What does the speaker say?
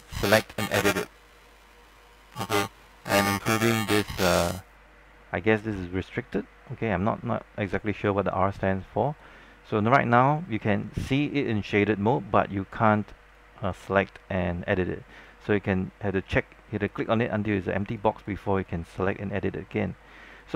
select and edit it. Okay, and including this, I guess this is restricted. Okay, I'm not exactly sure what the R stands for. So right now you can see it in shaded mode, but you can't select and edit it. So you can have to click on it until it's an empty box before you can select and edit it again.